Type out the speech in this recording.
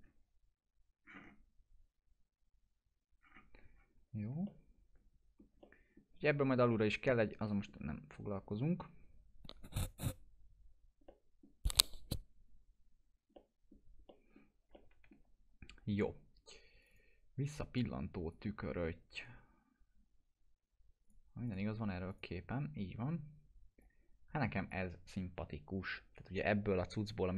Jó. Ebből majd alulra is kell egy, az most nem foglalkozunk. Jó. Visszapillantó tükörötty. Ha minden igaz, van erről képen, így van. Hát nekem ez szimpatikus. Tehát ugye ebből a cuccból,